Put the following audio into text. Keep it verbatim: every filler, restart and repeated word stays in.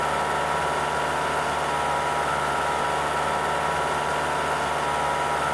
(no speech)